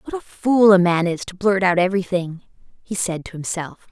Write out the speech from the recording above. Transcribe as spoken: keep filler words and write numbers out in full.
"What a fool a man is to blurt out everything," he said to himself.